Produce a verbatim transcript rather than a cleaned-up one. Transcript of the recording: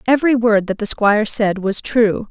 Every word that the squire said was true.